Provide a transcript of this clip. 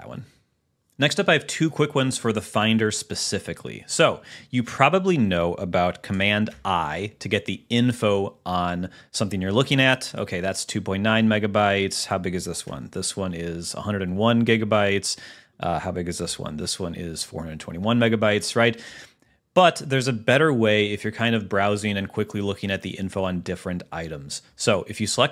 that one. Next up, I have two quick ones for the Finder specifically. So you probably know about Command I to get the info on something you're looking at. Okay, that's 2.9 megabytes. How big is this one? This one is 101 gigabytes. How big is this one? This one is 421 megabytes, right? But there's a better way if you're kind of browsing and quickly looking at the info on different items. So if you select